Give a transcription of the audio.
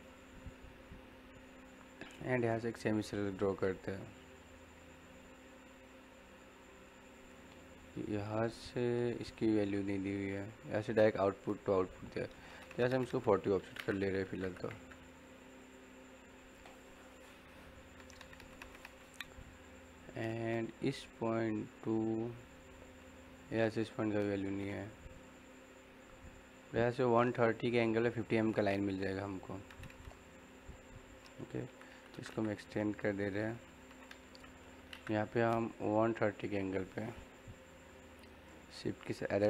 And यहाँ से एक सेमी सर्कल ड्रॉ करते हैं। यहाँ से इसकी वैल्यू नहीं दी हुई है, यहाँ से डायरेक्ट आउटपुट टू आउटपुट दिया है। यहाँ से हम इसको 40 ऑफसेट कर ले रहे हैं फिलहाल। तो एंड इस पॉइंट टू यहाँ से इस पॉइंट का वैल्यू नहीं है, यहाँ से 130 के एंगल है, 50 mm का लाइन मिल जाएगा हमको। ओके, इसको हम एक्सटेंड कर दे रहे हैं। यहाँ पे हम 130 के एंगल पे शिफ्ट की एरर